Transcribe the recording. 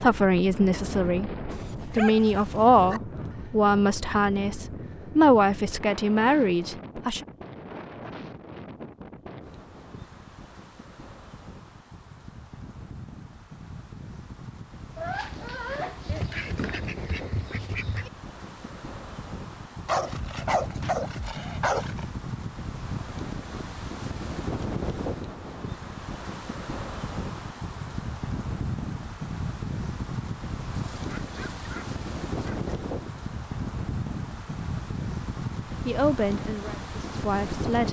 Suffering is necessary. The meaning of all. One must harness. My wife is getting married. He opened and read his wife's letter.